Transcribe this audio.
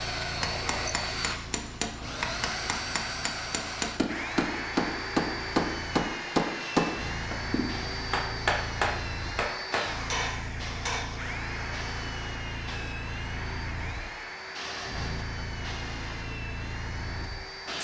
(no speech)